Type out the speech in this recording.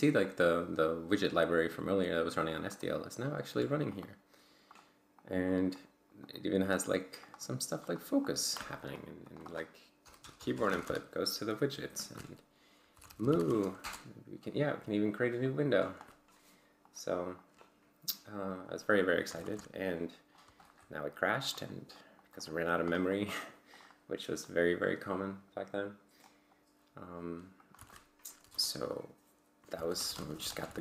see like the widget library from earlier that was running on SDL is now actually running here. And it even has like some stuff like focus happening, and like keyboard input goes to the widgets, and moo, we can even create a new window. So I was very, very excited, and now it crashed, and because it ran out of memory, which was very, very common back then. So that was, we just got